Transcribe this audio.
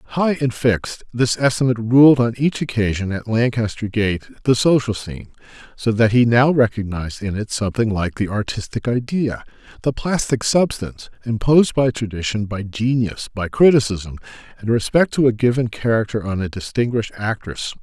High and fixed, this estimate ruled on each occasion at Lancaster Gate the social scene, so that he now recognized in it something like the artistic idea, the plastic substance imposed by tradition, by genius, by criticism, and respect to a given character on a distinguished actress